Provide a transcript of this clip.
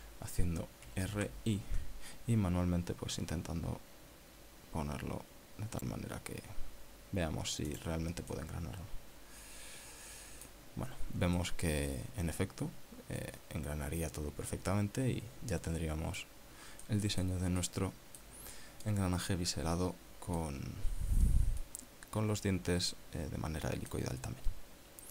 haciendo RI y manualmente pues intentando ponerlo de tal manera que veamos si realmente puede engranarlo. Bueno, vemos que en efecto engranaría todo perfectamente y ya tendríamos el diseño de nuestro engranaje biselado con los dientes de manera helicoidal también.